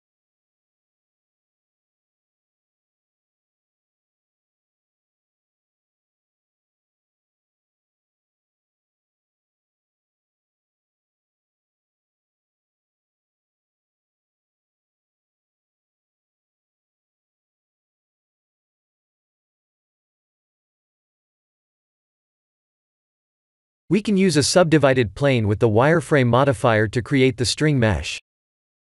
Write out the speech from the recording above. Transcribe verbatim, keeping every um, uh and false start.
We can use a subdivided plane with the wireframe modifier to create the string mesh.